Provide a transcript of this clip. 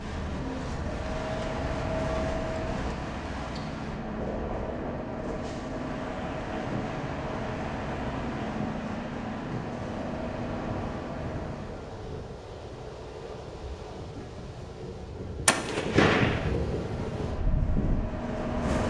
(no speech)